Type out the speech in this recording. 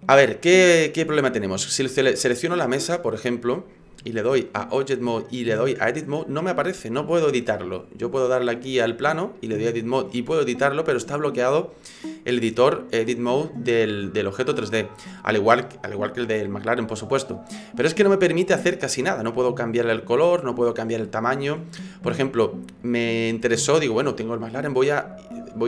A ver, ¿qué problema tenemos? Si selecciono la mesa, por ejemplo, y le doy a Object Mode y le doy a Edit Mode, no me aparece, no puedo editarlo. Yo puedo darle aquí al plano y le doy a Edit Mode y puedo editarlo, pero está bloqueado el editor Edit Mode del objeto 3D, al igual que el del McLaren, por supuesto. Pero es que no me permite hacer casi nada, no puedo cambiarle el color, no puedo cambiar el tamaño. Por ejemplo, me interesó, digo, bueno, tengo el McLaren, voy a